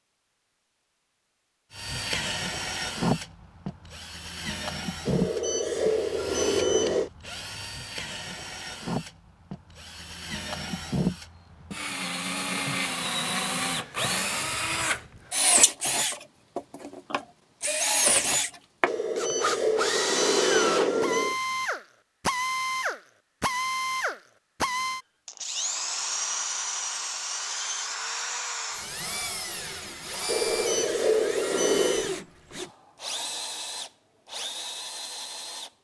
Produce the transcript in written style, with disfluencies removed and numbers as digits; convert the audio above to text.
(no speech)